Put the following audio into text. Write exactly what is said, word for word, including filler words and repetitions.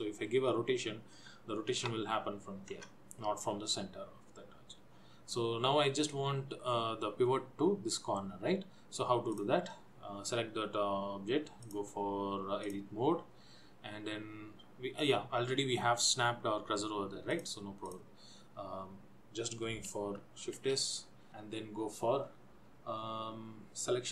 So if I give a rotation, the rotation will happen from there, not from the center of that object. So now I just want uh, the pivot to this corner, right? So how to do that? Uh, select that uh, object, go for uh, edit mode, and then we, uh, yeah, already we have snapped our cursor over there, right? So no problem. Um, just going for Shift S and then go for um, selection.